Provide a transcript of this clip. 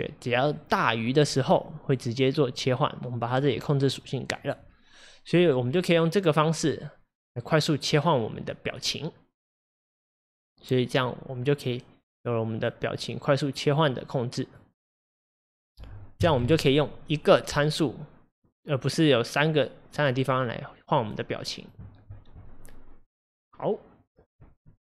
对，只要大于的时候会直接做切换，我们把它这里控制属性改了，所以我们就可以用这个方式来快速切换我们的表情，所以这样我们就可以有了我们的表情快速切换的控制，这样我们就可以用一个参数，而不是有三个地方来换我们的表情。好，